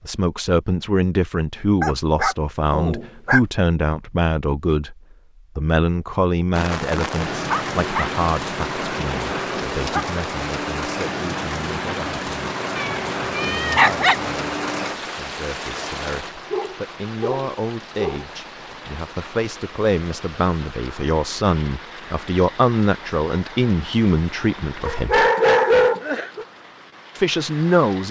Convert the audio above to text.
The smoke serpents were indifferent who was lost or found, who turned out bad or good. The melancholy mad elephants, like the hard facts dream, they did nothing but they set routine whatever happened. But in your old age, you have the face to claim Mr. Bounderby for your son, after your unnatural and inhuman treatment of him. Fisher's nose